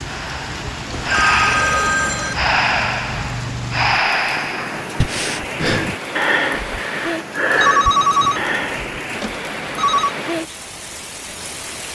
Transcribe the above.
(no speech)